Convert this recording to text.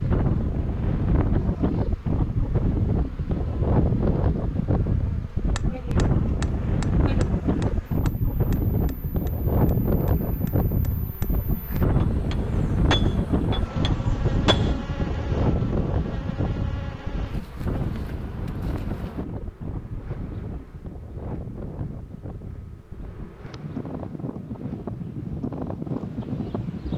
(no speech)